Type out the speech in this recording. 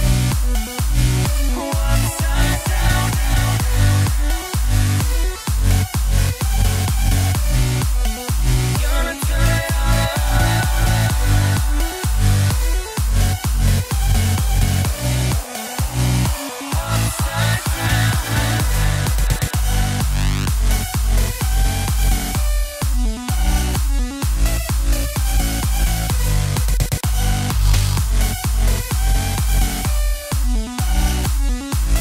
(no speech)